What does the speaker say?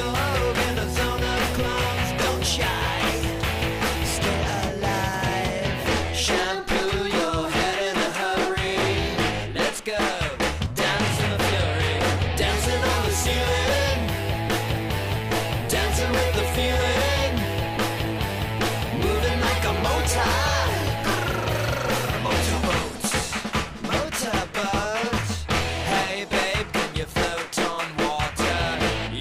(no speech)